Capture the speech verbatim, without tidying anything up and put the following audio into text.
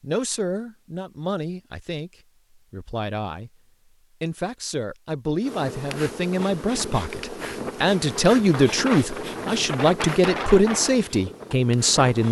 "No, sir, not money, I think," replied I. "In fact, sir, I believe I have the thing in my breast pocket. And to tell you the truth, I should like to get it put in safety." Came in sight in